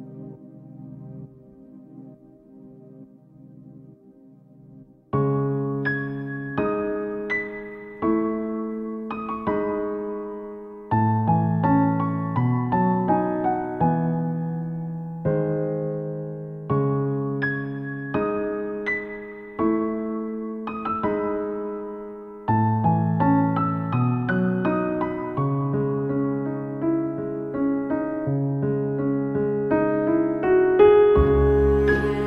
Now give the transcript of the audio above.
(no speech)